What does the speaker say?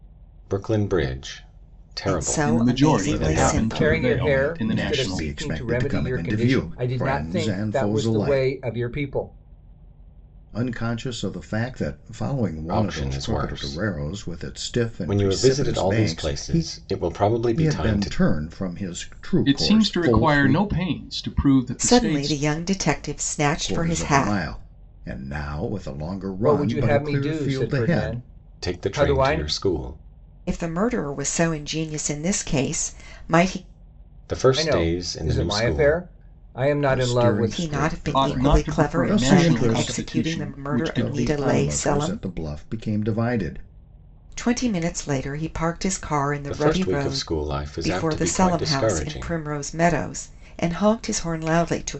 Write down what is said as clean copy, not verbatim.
Brooklyn Bridge. Terrible. So in the majority that happened tearing your hair in the national. We expected to come into view. I did not think that was the way of your people. Unconscious of the fact that following one of those Trocaderados with its stiff and when you have visited all these places, it will probably be time to turn from his true course. It seems to require no pains to prove that the suddenly the young detective snatched for his hat. And now, with a longer run, what would you have me do, said Ferdinand? Take the train to your school. If the murderer was so ingenious in this case, might he... The first days in the new school. Affair? I am not in love with... He not have been equally clever in planning and executing the murder of Nita Leigh Selim? The bluff became divided. 20 minutes later, he parked his car in the ruddy road before the Selim house in Primrose Meadows and honked his horn loudly to